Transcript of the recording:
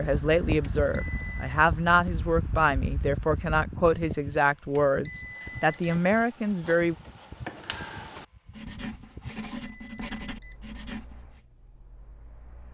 has lately observed, I have not his work by me, therefore cannot quote his exact words, that the Americans very